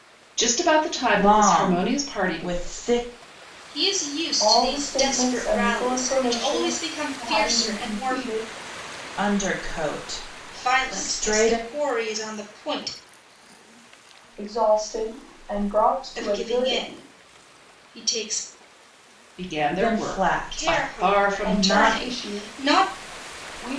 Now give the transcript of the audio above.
Just about the time of this harmonious party with thick. He is used to these desperate rallies, which always become fiercer and more undercoat. Violent straight as the quarry is on the point. Exhausted and brought to giving in. He began their work flat, far from turning, not